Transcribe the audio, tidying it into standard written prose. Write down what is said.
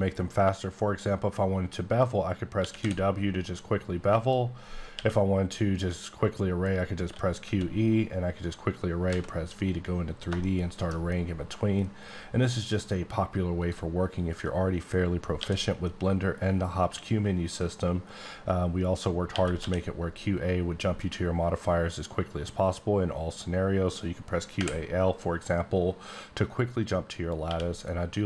make them faster. For example, if I wanted to bevel, I could press QW to just quickly bevel. If I wanted to just quickly array, I could just press QE, and I could just quickly array, press V to go into 3D and start arraying in between. And this is just a popular way for working if you're already fairly proficient with Blender and the Hops Q menu system. We also worked harder to make it where QA would jump you to your modifiers as quickly as possible in all scenarios. So you can press QAL, for example, to quickly jump to your lattice. And I do